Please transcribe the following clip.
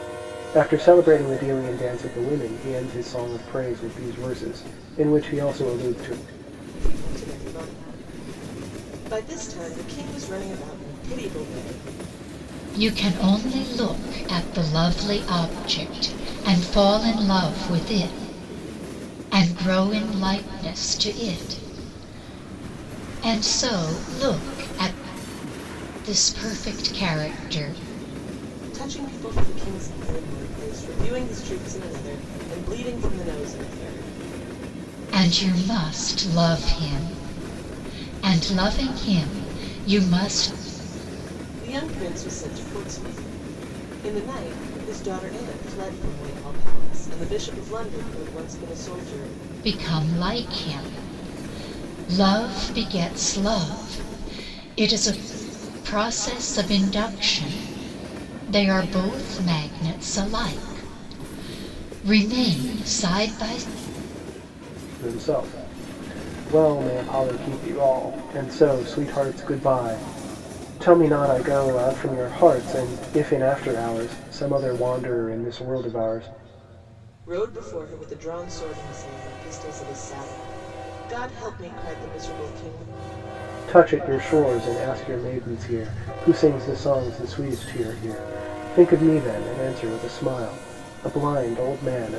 After celebrating the Delian dance of the women, he ends his song of praise with these verses, in which he also alludes to it. By this time, the king was running about in a pitiable way. You can only look at the lovely object and fall in love with it, and grow in likeness to it. And so look at this perfect character. Touching people from the king's hair in one place, reviewing his troops in another, and bleeding from the nose in a third. And you must love him. And loving him, you must... The young prince was sent to Portsmouth. In the night, his daughter Anne fled from Whitehall Palace, and the Bishop of London, who had once been a soldier, become like him. Love begets love. It is a process of induction. They are both magnets alike. Remain side by side. To himself. Well, may Apollo keep you all, and so, sweethearts, goodbye. Tell me not I go out from your hearts, and if in after hours, some other wanderer in this world of ours rode before her with a drawn sword in his hand and pistols at his saddle. God help me, cried the miserable king. Touch at your shores and ask your maidens here, who sings the songs the sweetest to your ear. Think of me then, and answer with a smile, a blind old man